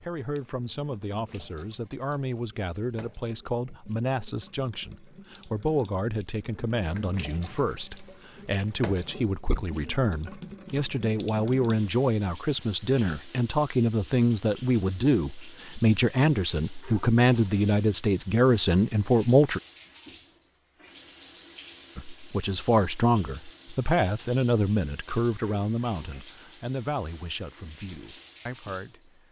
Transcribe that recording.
Harry heard from some of the officers that the army was gathered at a place called Manassas Junction, where Beauregard had taken command on June 1st, and to which he would quickly return. Yesterday, while we were enjoying our Christmas dinner and talking of the things that we would do, Major Anderson, who commanded the United States garrison in Fort Moultrie, which is far stronger. The path in another minute curved around the mountain, and the valley was shut from view. I've heard